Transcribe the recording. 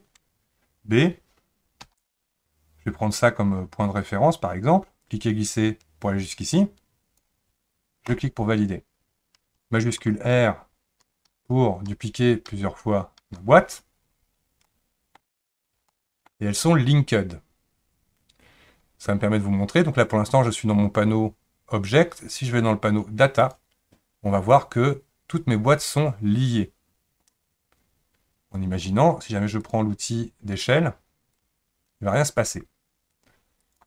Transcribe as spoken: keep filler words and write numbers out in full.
B. Je vais prendre ça comme point de référence, par exemple. Cliquer, glisser pour aller jusqu'ici. Je clique pour valider. Majuscule R pour dupliquer plusieurs fois ma boîte. Et elles sont linked. Ça me permet de vous montrer. Donc là, pour l'instant, je suis dans mon panneau Object. Si je vais dans le panneau Data, on va voir que toutes mes boîtes sont liées. En imaginant, si jamais je prends l'outil d'échelle, il ne va rien se passer.